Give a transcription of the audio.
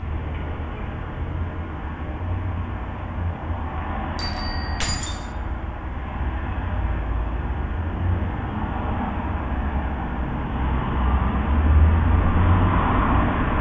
(no speech)